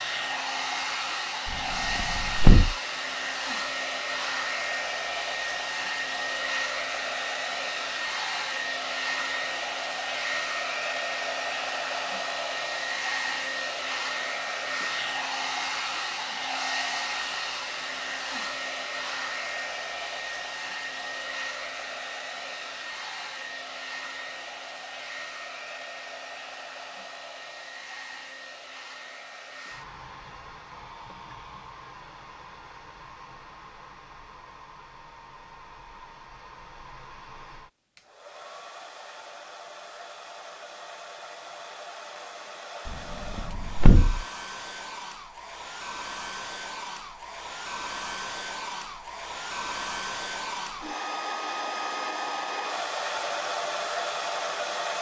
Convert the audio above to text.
(no speech)